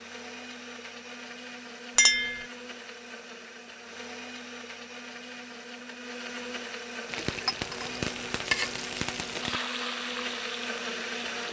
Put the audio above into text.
(no speech)